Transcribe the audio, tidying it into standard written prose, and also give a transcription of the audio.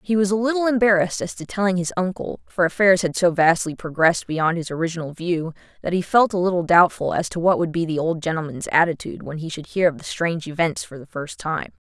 He was a little embarrassed as to telling his uncle, for affairs had so vastly progressed beyond his original view that he felt a little doubtful as to what would be the old gentleman's attitude when he should hear of the strange events for the first time.